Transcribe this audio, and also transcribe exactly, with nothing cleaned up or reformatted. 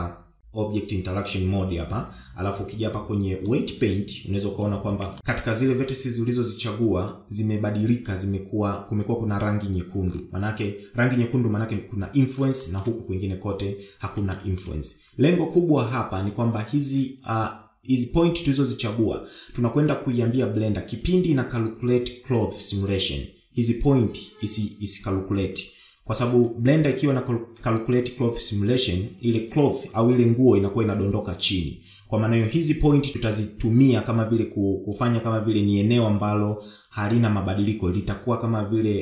object interaction mode hapa. Alafu ukija hapa kwenye weight paint unaweza kuona kwamba katika zile vertices ulizozichagua zimebadilika, zimekuwa kumekuwa kuna rangi nyekundu. Manake rangi nyekundu manake kuna influence na huku kwingine kote hakuna influence. Lengo kubwa hapa ni kwamba hizi uh, hizi point tulizozichagua tunakwenda kuiambia Blender kipindi na calculate cloth simulation, hizi point isi isi calculate. Kwa sababu Blender ikiwa na calculate cloth simulation, ile cloth au ile nguo inakuwa inadondoka chini. Kwa maana hiyo hizi point tutazitumia kama vile kufanya kama vile ni eneo ambalo halina mabadiliko, litakuwa kama vile